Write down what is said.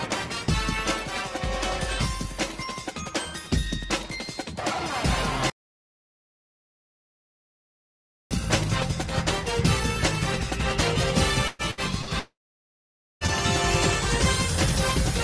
(no speech)